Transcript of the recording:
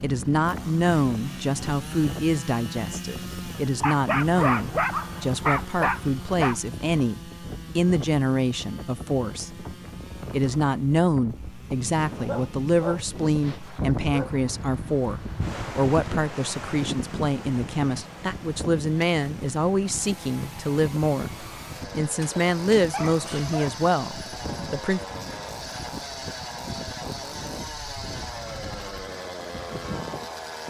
It is not known just how food is digested. It is not known just what part food plays, if any, in the generation of force. It is not known exactly what the liver, spleen, and pancreas are for, or what part their secretions play in the chemistry. That which lives in man is always seeking to live more. And since man lives most when he is well, the principle